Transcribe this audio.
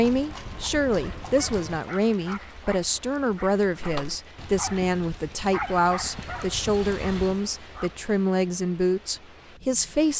Raymie? Surely this was not Raymie, but a sterner brother of his, this man with the tight blouse, the shoulder emblems, the trim legs and boots. His face